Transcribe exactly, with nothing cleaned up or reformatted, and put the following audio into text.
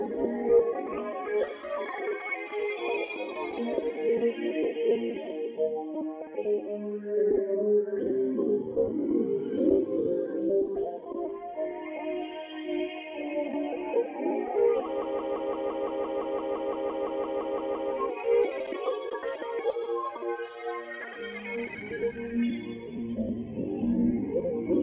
(no speech)